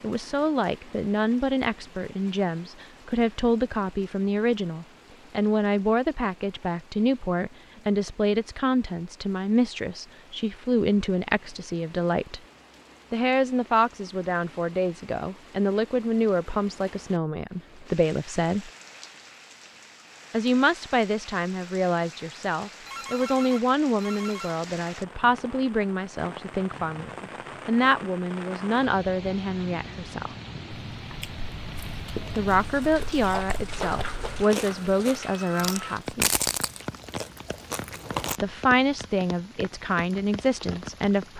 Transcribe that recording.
It was so like that none but an expert in gems could have told the copy from the original, and when I bore the package back to Newport and displayed its contents to my mistress, she flew into an ecstasy of delight. The hares and the foxes were down 4 days ago, and the liquid manure pumps like a snowman, the bailiff said. As you must by this time have realized yourself, there was only one woman in the world that I could possibly bring myself to think fondly of, and that woman was none other than Henriette herself. The rocker-built tiara itself was as bogus as our own copy. The finest thing of its kind in existence, and of